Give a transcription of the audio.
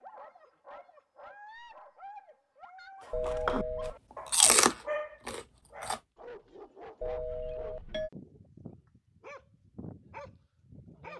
(no speech)